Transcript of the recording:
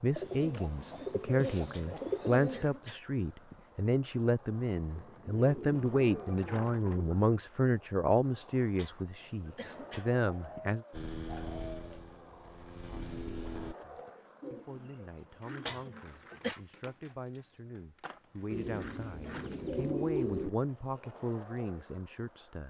Miss Agnes, the caretaker, glanced up the street, and then she let them in, and left them to wait in the drawing room amongst furniture all mysterious with sheets. To them, as before midnight, Tommy Tonson, instructed by Mr. Newth, who waited outside, came away with one pocketful of rings and shirt studs.